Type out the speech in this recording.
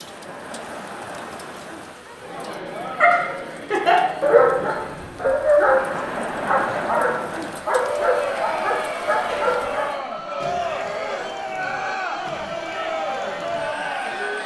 (no speech)